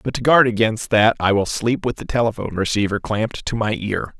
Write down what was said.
But to guard against that, I will sleep with the telephone receiver clamped to my ear.